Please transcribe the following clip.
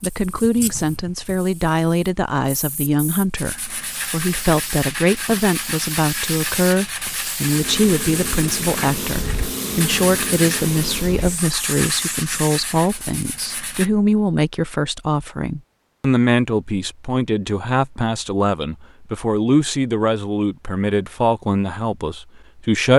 The concluding sentence fairly dilated the eyes of the young hunter, for he felt that a great event was about to occur in which he would be the principal actor. In short, it is the mystery of mysteries who controls all things, to whom you will make your first offering. The mantelpiece pointed to 11:30 before Lucy the Resolute permitted Falkland the Helpless to shut